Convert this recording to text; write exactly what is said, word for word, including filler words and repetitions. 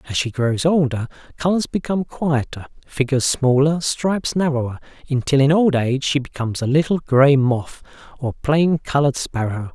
As she grows older, colours become quieter, figures smaller, stripes narrower, until in old age she becomes a little grey moth or plain coloured sparrow.